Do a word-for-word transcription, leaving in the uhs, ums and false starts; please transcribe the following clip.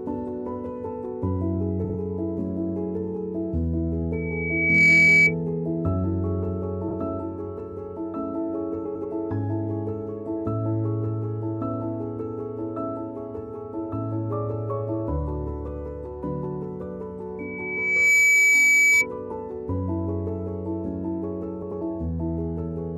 (no speech)